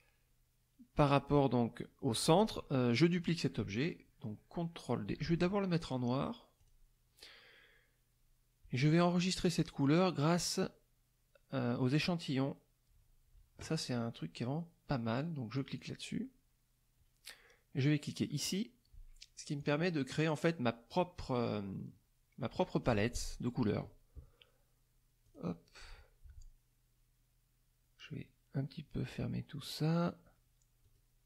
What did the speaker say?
Par rapport donc au centre, je duplique cet objet, donc CTRL D. Je vais d'abord le mettre en noir. Et je vais enregistrer cette couleur grâce aux échantillons. Ça c'est un truc qui est vraiment pas mal, donc je clique là-dessus. Je vais cliquer ici, ce qui me permet de créer en fait ma propre palette de couleurs. Hop. Je vais un petit peu fermer tout ça.